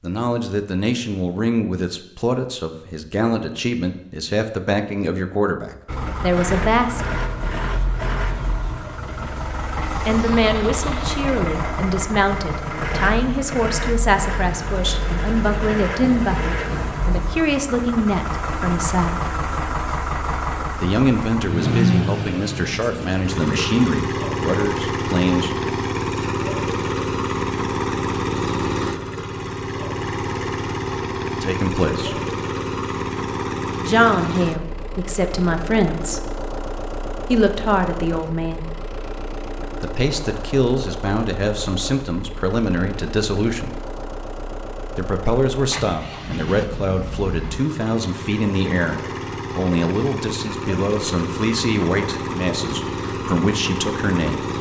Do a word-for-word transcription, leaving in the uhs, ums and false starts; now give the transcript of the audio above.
The knowledge that the nation will ring with its plaudits of his gallant achievement is half the backing of your quarterback. There was a basket, and the man whistled cheerily and dismounted, tying his horse to a sassafras bush and unbuckling a tin bucket and a curious-looking net from his saddle. The young inventor was busy helping Mister Sharp manage the machinery, rudders, planes. Taking place. John hailed, except to my friends. He looked hard at the old man. The paste that kills is bound to have some symptoms preliminary to dissolution. The propellers were stopped, and the red cloud floated two thousand feet in the air, only a little distance below some fleecy white masses from which she took her name.